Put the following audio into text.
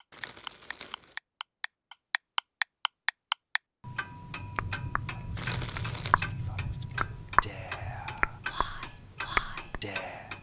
(no speech)